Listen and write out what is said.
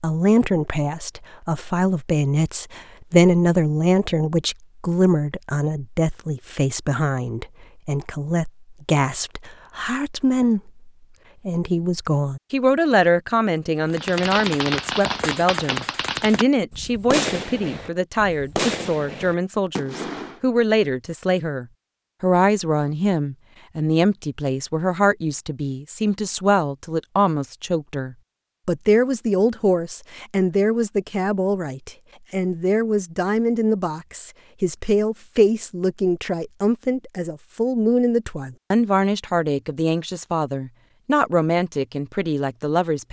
A lantern passed, a file of bayonets, then another lantern which glimmered on a deathly face behind, and Colette gasped, "Hartmann!" and he was gone. He wrote a letter commenting on the German army when it swept through Belgium, and in it she voiced her pity for the tired, footsore German soldiers who were later to slay her. Her eyes were on him, and the empty place where her heart used to be seemed to swell till it almost choked her. But there was the old horse, and there was the cab all right, and there was Diamond in the box, his pale face looking triumphant as a full moon in the twilight. Unvarnished heartache of the anxious father, not romantic and pretty like the lover's